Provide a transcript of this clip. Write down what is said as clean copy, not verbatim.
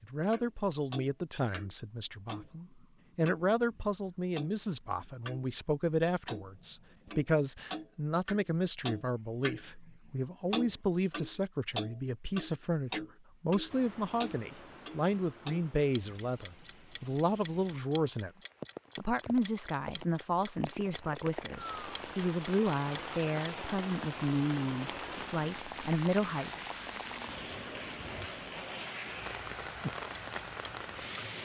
"It rather puzzled me at the time," said Mr. Boffin, "and it rather puzzled me and Mrs. Boffin when we spoke of it afterwards, because, not to make a mystery of our belief, we have always believed a secretary to be a piece of furniture, mostly of mahogany, lined with green baize or leather, with a lot of little drawers in it." Apart from his disguise and the false and fierce black whiskers, he was a blue-eyed, fair, pleasant-looking young man, slight and of middle height.